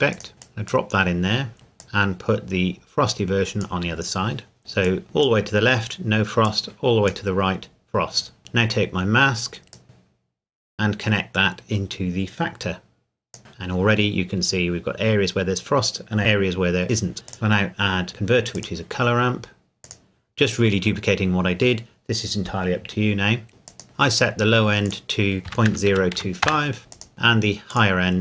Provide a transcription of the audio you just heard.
expect. I drop that in there and put the frosty version on the other side. So all the way to the left, no frost, all the way to the right, frost. Now take my mask and connect that into the factor. And already you can see we've got areas where there's frost and areas where there isn't. So now add converter, which is a color ramp. Just really duplicating what I did. This is entirely up to you now. I set the low end to 0.025 and the higher end